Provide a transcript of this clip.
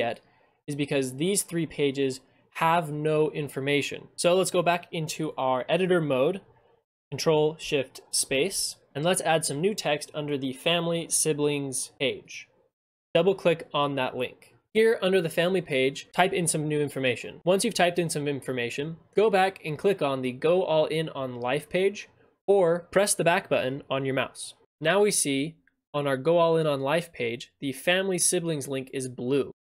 yet is because these 3 pages have no information. So let's go back into our editor mode, Control-Shift-Space, and let's add some new text under the Family Siblings page. Double-click on that link. Here under the Family page, type in some new information. Once you've typed in some information, go back and click on the Go All In on Life page, or press the back button on your mouse. Now we see on our Go All In on Life page, the Family Siblings link is blue.